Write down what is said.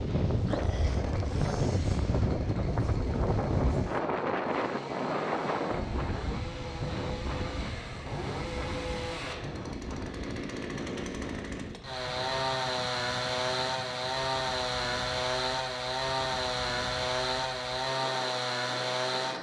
(no speech)